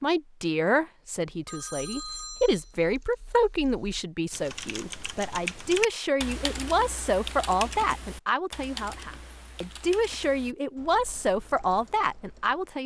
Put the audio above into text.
"My dear," said he to his lady, "it is very provoking that we should be so few." "But I do assure you it was so for all that, and I will tell you how it happened." "I do assure you it was so for all that, and I will tell you